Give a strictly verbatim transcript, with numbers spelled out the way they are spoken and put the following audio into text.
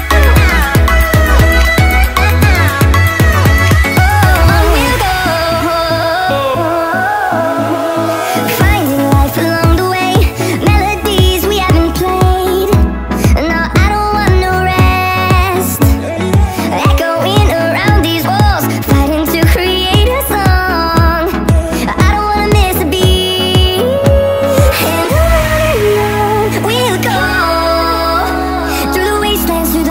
(no speech)